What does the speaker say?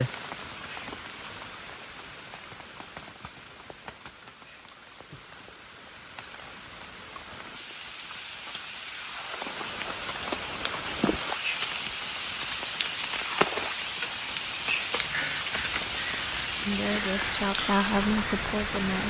They're just chopped out having support in that.